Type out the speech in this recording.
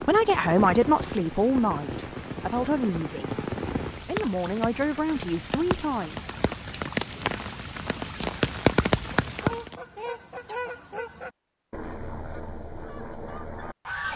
When I get home, I did not sleep all night. I felt uneasy. In the morning, I drove round to you 3 times.